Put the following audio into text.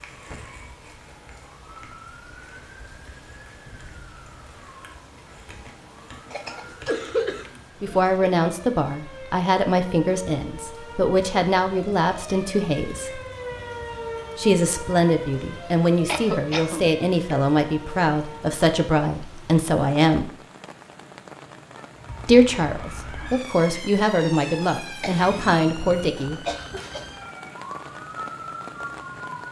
Before I renounced the bar, I had at my fingers' ends, but which had now relapsed into haze. She is a splendid beauty, and when you see her, you'll say any fellow might be proud of such a bride, and so I am. Dear Charles, of course you have heard of my good luck, and how kind poor Dickie